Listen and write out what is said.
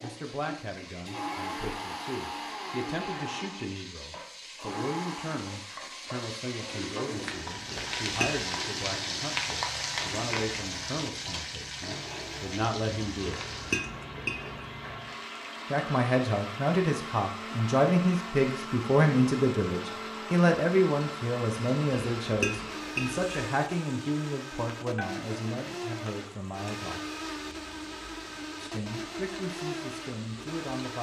Mr. Black had a gun and a pistol too. He attempted to shoot the Negro, but William Turner, Colonel Singleton's overseer, who hired Mr. Black to hunt for, to run away from the Colonel's plantation, would not let him do it. Jack my Hedgehog mounted his cock, and driving his pigs before him into the village, he let everyone kill as many as they chose, and such a hacking and hewing of pork went on as you might have heard from miles off. Sting quickly seized the skin and threw it on the fire.